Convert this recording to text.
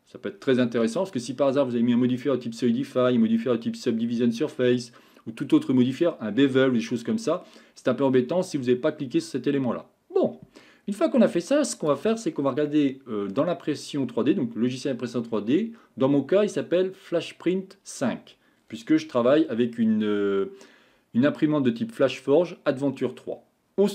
Ça peut être très intéressant parce que si par hasard vous avez mis un modifier de type Solidify, un modifier de type Subdivision Surface ou tout autre modifier, un bevel ou des choses comme ça, c'est un peu embêtant si vous n'avez pas cliqué sur cet élément-là. Bon, une fois qu'on a fait ça, ce qu'on va faire, c'est qu'on va regarder dans l'impression 3D, donc le logiciel d'impression 3D. Dans mon cas, il s'appelle FlashPrint 5, puisque je travaille avec une imprimante de type FlashForge Adventure 3.